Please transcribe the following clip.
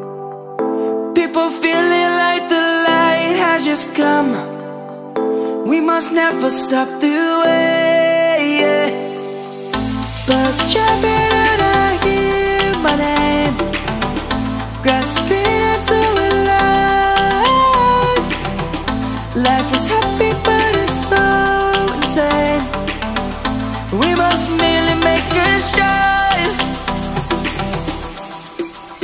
People feeling like the light has just come. We must never stop the way, yeah. Birds jumping and I hear my name, grasping into a life. Life is happy but it's so insane. We must merely make a start.